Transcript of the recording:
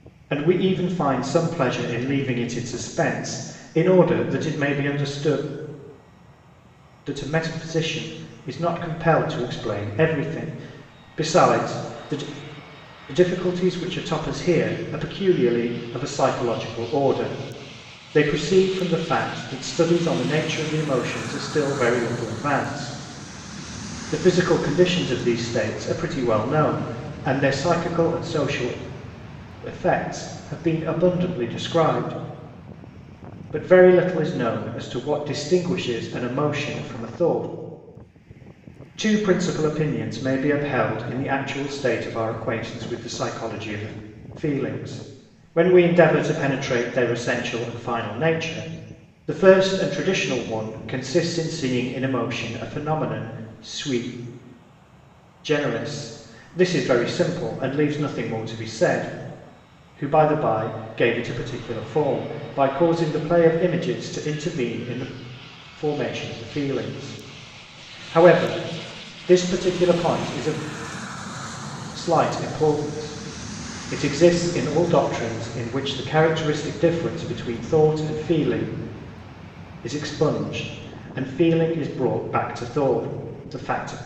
And we even find some pleasure in leaving it in suspense, in order that it may be understood that a metaphysician is not compelled to explain everything. Besides, the difficulties which are top us here are peculiarly of a psychological order. They proceed from the fact that studies on the nature of the emotions are still very little advanced. The physical conditions of these states are pretty well known, and their psychical and social effects have been abundantly described. But very little is known as to what distinguishes an emotion from a thought. Two principal opinions may be upheld in the actual state of our acquaintance with the psychology of the feelings, when we endeavour to penetrate their essential and final nature. The first and traditional one consists in seeing in emotion a phenomenon sui generis. This is very simple and leaves nothing more to be said. Who, by the by, gave it a particular form, by causing the play of images to intervene in the formation of the feelings. However, this particular point is of slight importance. It exists in all doctrines in which the characteristic difference between thought and feeling is expunged, and feeling is brought back to thought, the fact of